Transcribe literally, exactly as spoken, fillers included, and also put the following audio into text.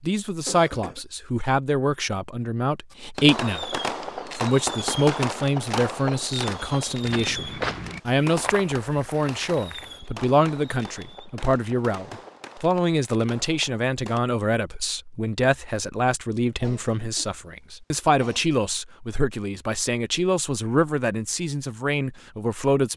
These were the Cyclopses, who have their workshop under Mount Aetna, from which the smoke and flames of their furnaces are constantly issuing. I am no stranger from a foreign shore, but belong to the country, a part of your realm. Following is the lamentation of Antigone over Oedipus, when death has at last relieved him from his sufferings. His fight of Acheloos with Hercules by saying Acheloos was a river that in seasons of rain overflowed its